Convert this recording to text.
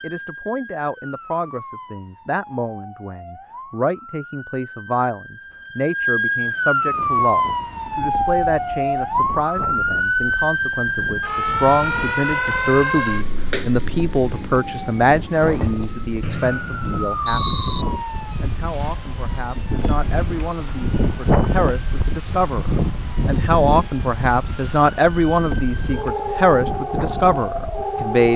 It is to point out in the progress of things that moment when, right taking place of violence, nature became subject to law, to display that chain of surprising events in consequence of which the strong submitted to serve the weak, and the people to purchase imaginary ease at the expense of real happiness. And how often perhaps has not every one of these secrets perished with the discoverer? And how often perhaps has not every one of these secrets perished with the discoverer, conveyed